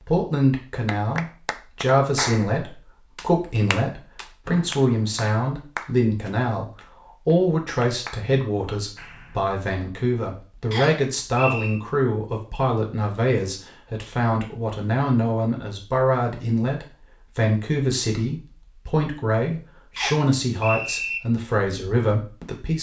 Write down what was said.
Portland Canal, Jarvis Inlet, Cook Inlet, Prince William Sound, Lynn Canal, all were traced to headwaters by Vancouver. The ragged, starveling crew of pilot Narvaez had found what are now known as Burrard Inlet, Vancouver City, Point Grey, Shaughnessy Heights, and the Fraser River. The